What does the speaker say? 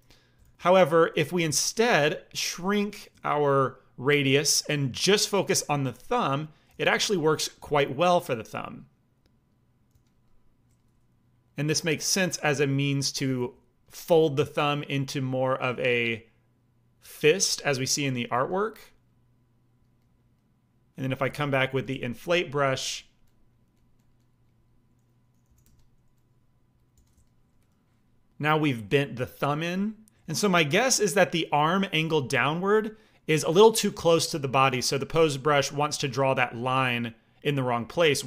However, if we instead shrink our radius and just focus on the thumb, it actually works quite well for the thumb. And this makes sense as a means to fold the thumb into more of a fist, as we see in the artwork. And then if I come back with the inflate brush, now we've bent the thumb in. And so my guess is that the arm angled downward is a little too close to the body, so the pose brush wants to draw that line in the wrong place.